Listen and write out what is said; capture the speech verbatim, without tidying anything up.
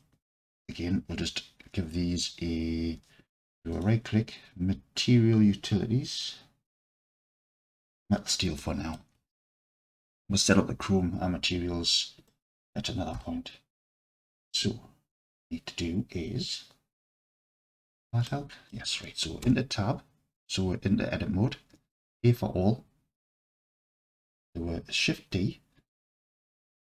again, we'll just give these a, do a right click, material utilities, metal steel for now. We'll set up the chrome and materials at another point. So what we need to do is, that help? Yes, right. So into tab, so we're into edit mode, A for all, so we're shift D,